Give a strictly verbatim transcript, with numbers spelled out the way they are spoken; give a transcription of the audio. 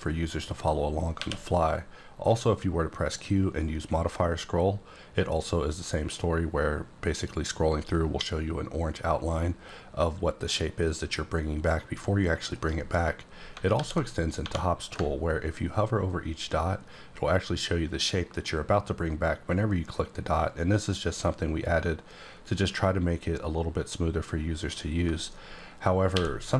for users to follow along on the fly. Also, if you were to press Q and use modifier scroll, it also is the same story where basically scrolling through will show you an orange outline of what the shape is that you're bringing back before you actually bring it back. It also extends into Hop's tool, where if you hover over each dot, it will actually show you the shape that you're about to bring back whenever you click the dot. And this is just something we added to just try to make it a little bit smoother for users to use. However, some